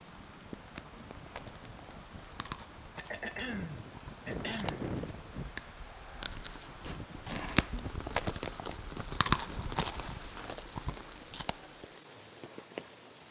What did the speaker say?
(no speech)